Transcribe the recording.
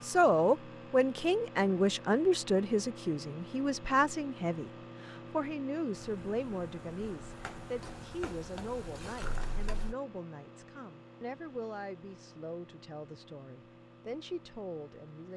So, when King Anguish understood his accusing, he was passing heavy, for he knew Sir Blamor de Ganis, that he was a noble knight, and of noble knights come. Never will I be slow to tell the story. Then she told and related